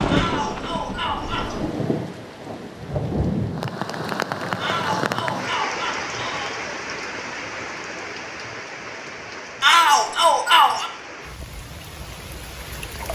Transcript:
(no speech)